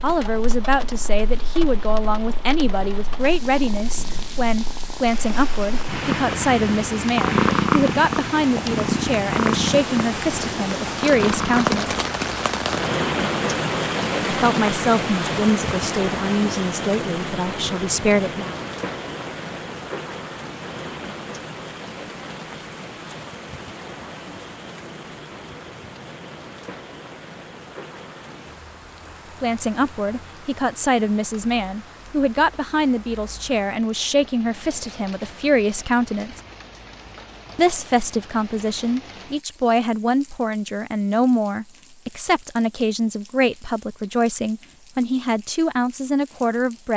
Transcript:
Oliver was about to say that he would go along with anybody with great readiness, when, glancing upward, he caught sight of Mrs. Mann, who had got behind the beadle's chair and was shaking her fist at him with a furious countenance. "I felt myself in this whimsical state of uneasiness lately, but I shall be spared it now." Glancing upward, he caught sight of Mrs. Mann, who had got behind the beadle's chair and was shaking her fist at him with a furious countenance. This festive composition, each boy had one porringer and no more, except on occasions of great public rejoicing, when he had 2 ounces and a quarter of bread